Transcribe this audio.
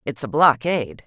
It's a blockade.